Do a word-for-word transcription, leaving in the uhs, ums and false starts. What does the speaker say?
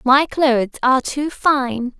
My clothes are too fine.